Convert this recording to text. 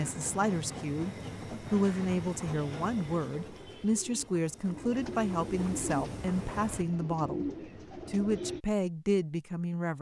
As the Sliders Cube, who wasn't able to hear one word, Mr. Squeers concluded by helping himself and passing the bottle, to which Peg did become irreverent.